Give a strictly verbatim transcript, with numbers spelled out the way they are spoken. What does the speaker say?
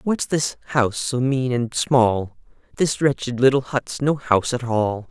What's this house so mean and small? This wretched little hut's no house at all.